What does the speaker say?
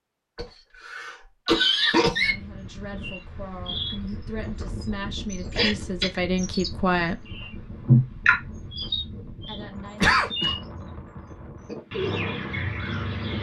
I had a dreadful quarrel, and he threatened to smash me to pieces if I didn't keep quiet. And at night...